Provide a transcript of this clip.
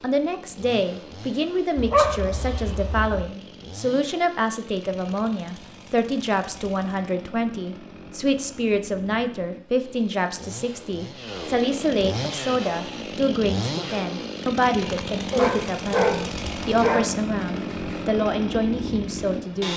On the next day, begin with a mixture such as the following: solution of acetate of ammonia, 30 drops to 120, sweet spirits of nitre, 15 drops to 60, salicylate of soda, 2 grains to 10. Nobody that can hold it up at home. He offers around. The law enjoining him so to do.